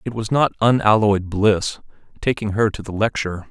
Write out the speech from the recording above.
It was not unalloyed bliss taking her to the lecture.